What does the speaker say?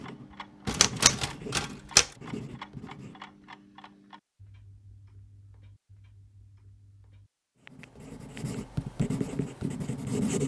(no speech)